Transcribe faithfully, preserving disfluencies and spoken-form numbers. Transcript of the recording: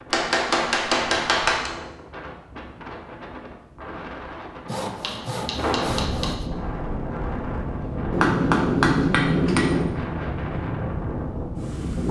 (no speech)